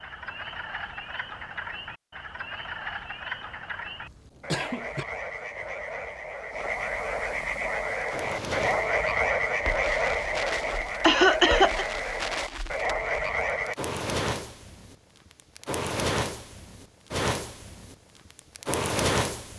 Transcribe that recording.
(no speech)